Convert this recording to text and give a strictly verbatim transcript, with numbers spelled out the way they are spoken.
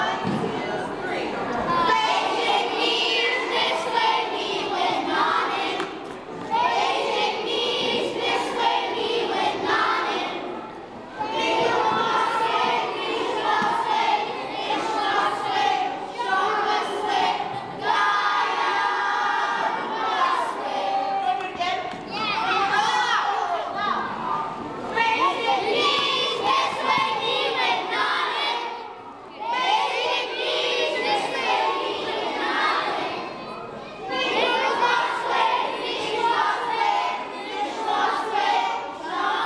(no speech)